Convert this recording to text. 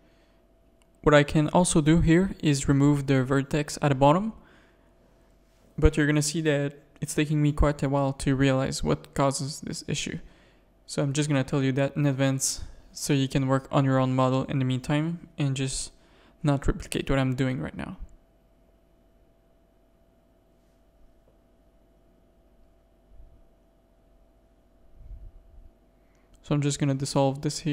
What I can also do here is remove the vertex at the bottom, but you're gonna see that it's taking me quite a while to realize what causes this issue. So I'm just gonna tell you that in advance so you can work on your own model in the meantime and just not replicate what I'm doing right now. So I'm just gonna dissolve this here.